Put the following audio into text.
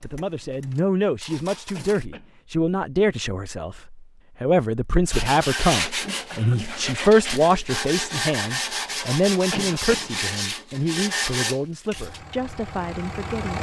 But the mother said, "No, she is much too dirty. She will not dare to show herself." However, the prince would have her come, and she first washed her face and hands, and then went in and curtsied to him, and he reached for the golden slipper. Justified in forgetting